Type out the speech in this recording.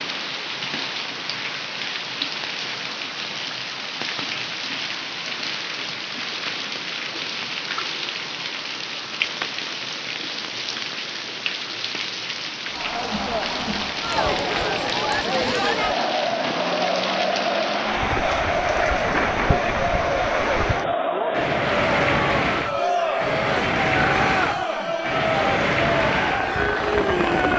(no speech)